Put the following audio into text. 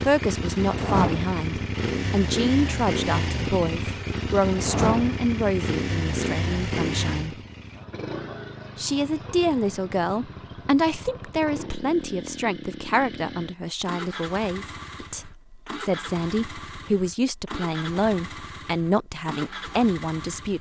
Fergus was not far behind, and Jean trudged after the boys, growing strong and rosy in the Australian sunshine. She is a dear little girl, and I think there is plenty of strength of character under her shy little ways, said Sandy, who was used to playing alone and not to having anyone dispute